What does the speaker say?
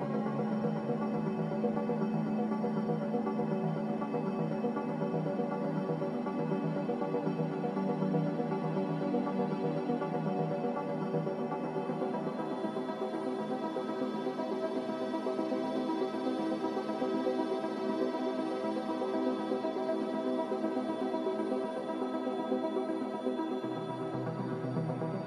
(no speech)